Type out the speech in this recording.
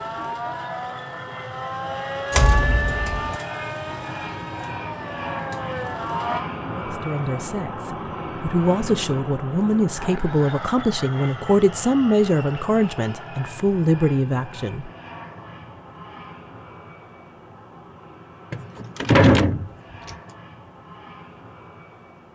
During their sex, but who also showed what woman is capable of accomplishing when accorded some measure of encouragement and full liberty of action.